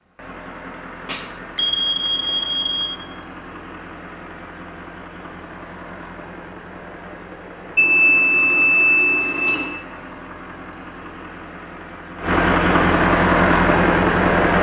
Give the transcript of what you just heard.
(no speech)